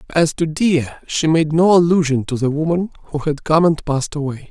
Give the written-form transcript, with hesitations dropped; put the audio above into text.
As to Dia, she made no allusion to the woman who had come and passed away.